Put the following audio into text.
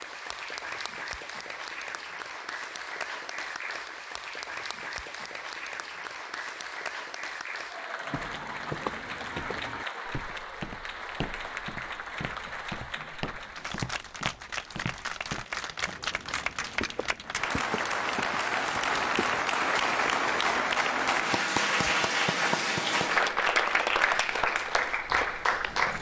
(no speech)